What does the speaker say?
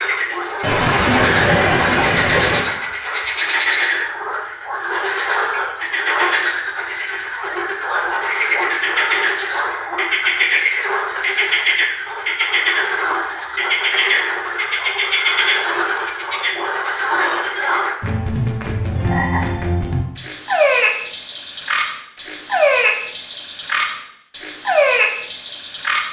(no speech)